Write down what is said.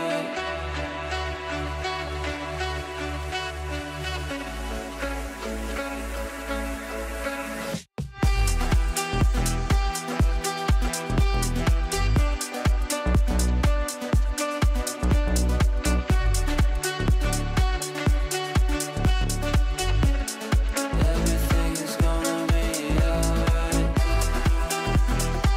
(no speech)